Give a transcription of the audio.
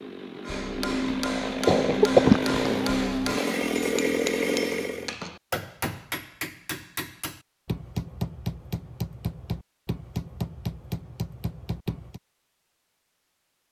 (no speech)